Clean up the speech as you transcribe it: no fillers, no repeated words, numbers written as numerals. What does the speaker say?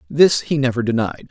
This he never denied,